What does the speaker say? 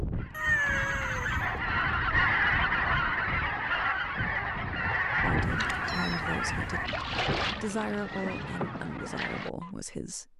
And those he did. Desirable and undesirable was his